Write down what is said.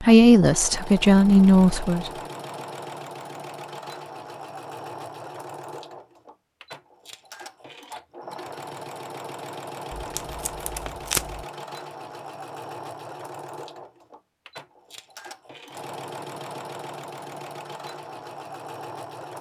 Hyalus took a journey northward.